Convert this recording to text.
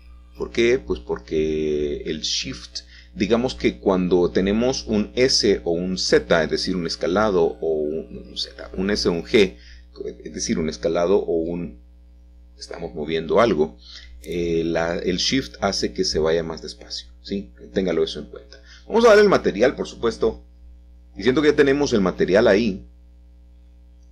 ¿Por qué? Pues porque el shift, digamos que cuando tenemos un S o un Z, es decir, un escalado o un S o un G, es decir, un escalado o estamos moviendo algo, el shift hace que se vaya más despacio, ¿sí? Téngalo eso en cuenta. Vamos a dar el material, por supuesto, diciendo que ya tenemos el material ahí.